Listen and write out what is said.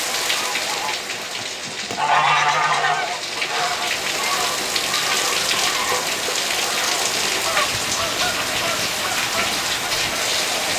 (no speech)